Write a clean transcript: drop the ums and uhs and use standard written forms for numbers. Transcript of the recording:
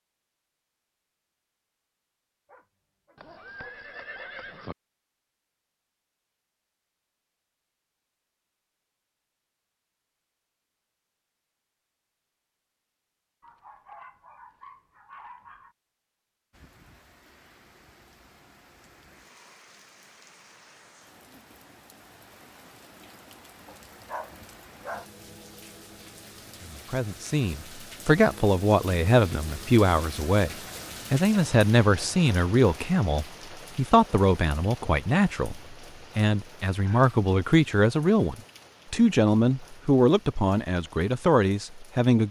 Present scene, forgetful of what lay ahead of them a few hours away. As Amos had never seen a real camel, he thought the rope animal quite natural, and as remarkable a creature as a real one. Two gentlemen, who were looked upon as great authorities, having a